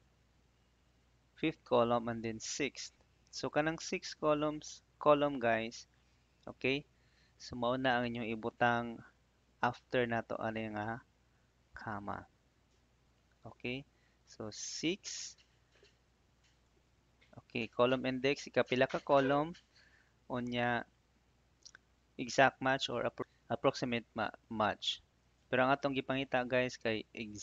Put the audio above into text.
fifth column, and then sixth. So kanang 6 column guys, okay? So mao na ang inyong ibutang after nato ani nga comma. Okay? So 6. Okay, column index ikapila ka column unya exact match or approximate match. Pero ang atong gipangita guys kay